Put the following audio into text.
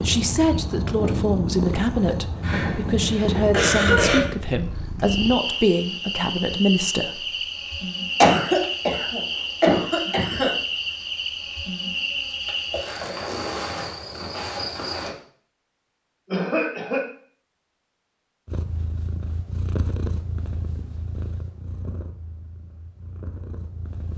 She said that Claude Lafont was in the cabinet because she had heard someone speak of him as not being a cabinet minister.